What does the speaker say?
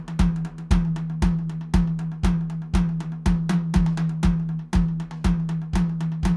(no speech)